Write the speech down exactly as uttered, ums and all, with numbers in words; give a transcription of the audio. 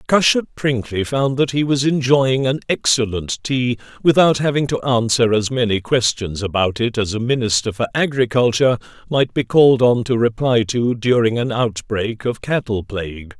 Cushat Prinkly found that he was enjoying an excellent tea without having to answer as many questions about it as a Minister for Agriculture might be called on to reply to during an outbreak of cattle plague.